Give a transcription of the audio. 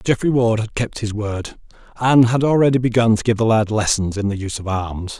Geoffrey Ward had kept his word, and had already begun to give the lad lessons in the use of arms.